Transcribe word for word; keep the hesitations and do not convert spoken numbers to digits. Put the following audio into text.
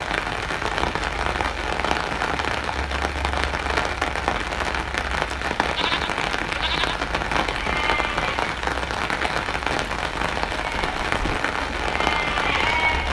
(no speech)